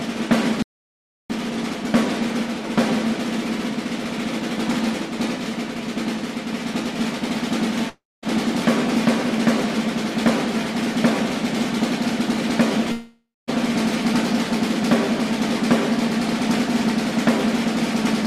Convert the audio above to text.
(no speech)